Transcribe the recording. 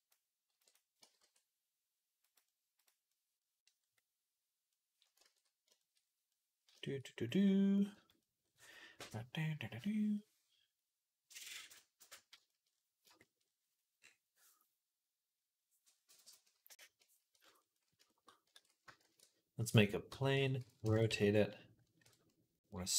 Let's make a plane, rotate it. I want to